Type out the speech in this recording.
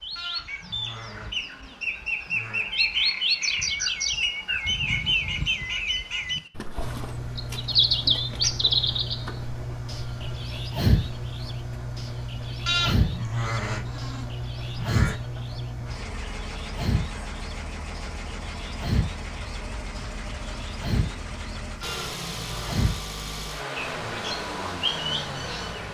(no speech)